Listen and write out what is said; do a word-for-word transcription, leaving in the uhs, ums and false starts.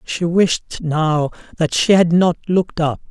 She wished now that she had not looked up.